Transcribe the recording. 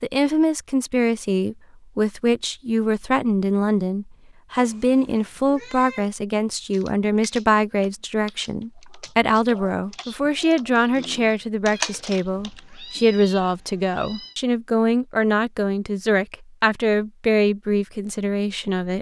The infamous conspiracy with which you were threatened in London has been in full progress against you under Mr. Bygrave's direction at Alderborough. Before she had drawn her chair to the breakfast table, she had resolved to go. Of going or not going to Zurich, after a very brief consideration of it,